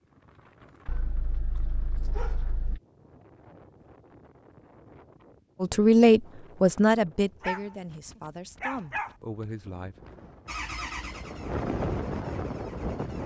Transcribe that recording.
To relate was not a bit bigger than his father's thumb. Over his life,